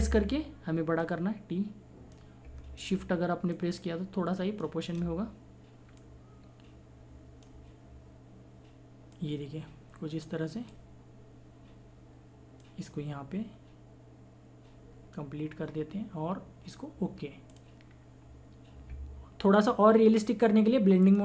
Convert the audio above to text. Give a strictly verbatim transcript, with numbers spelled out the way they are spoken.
करके हमें बड़ा करना है टी। शिफ्ट अगर आपने प्रेस किया तो थोड़ा सा ही प्रोपोर्शन में होगा। ये देखिए कुछ इस तरह से इसको यहाँ पे कंप्लीट कर देते हैं और इसको ओके। थोड़ा सा और रियलिस्टिक करने के लिए ब्लेंडिंग